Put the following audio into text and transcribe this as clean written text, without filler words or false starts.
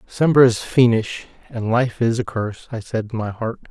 December is fiendish, and life is a curse, I said in my heart.